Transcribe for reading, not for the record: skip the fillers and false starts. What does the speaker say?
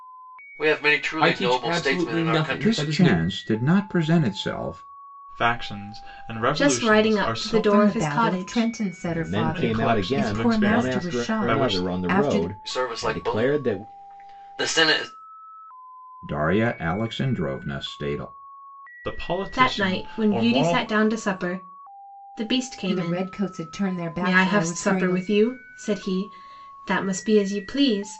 We have many truly noble statesmen in our country. This chance did not present itself. Factions and revolutions just riding up to the door of his cottage. Trenton said her father came out again. His poor master was shot. Another on the road declared that the Senate. Darya Alexandrovna stayed up. The politician. That night, when Beauty sat down to supper, the Beast came in. The redcoats had turned their backs. May I have supper with you? Said he. That must be as you please.